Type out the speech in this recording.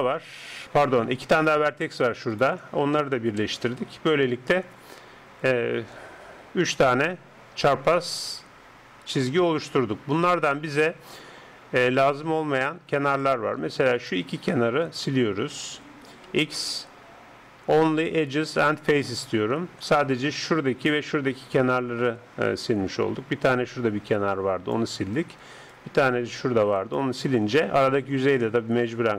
var. Pardon, 2 tane daha vertex var şurada. Onları da birleştirdik. Böylelikle 3 tane çarpaz çizgi oluşturduk. Bunlardan bize lazım olmayan kenarlar var. Mesela şu 2 kenarı siliyoruz. X only edges and faces diyorum. Sadece şuradaki ve şuradaki kenarları silmiş olduk. Bir tane şurada bir kenar vardı. Onu sildik. Bir tane şurada vardı. Onu silince aradaki yüzeyi de tabii mecburen